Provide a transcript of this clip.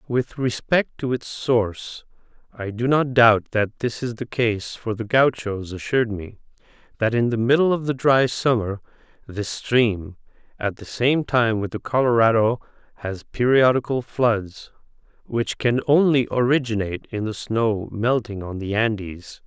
With respect to its source, I do not doubt that this is the case, for the Gauchos assured me that in the middle of the dry summer this stream, at the same time with the Colorado, has periodical floods, which can only originate in the snow melting on the Andes.